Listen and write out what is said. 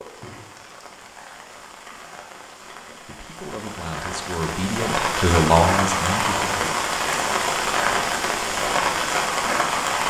People of Atlantis were obedient to the laws and